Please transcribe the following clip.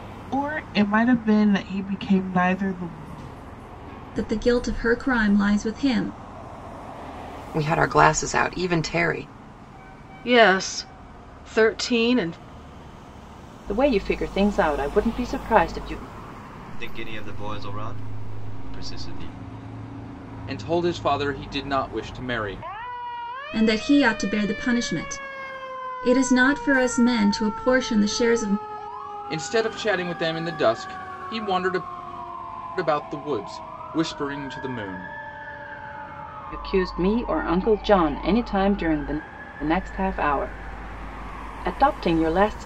Or it might have been that he became neither the one. That the guilt of her crime lies with him. We had our glasses out, even Terry. Yes. 13 and... The way you figure things out, I wouldn't be surprised if you... Think any of the boys will run? Persisted he. And told his father he did not wish to marry. And that he ought to bear the punishment. It is not for us men to apportion the shares of... Instead of chatting with them in the dusk, he wandered about the woods, whispering to the moon. You accused me or Uncle John any time during the next half hour. Adopting your last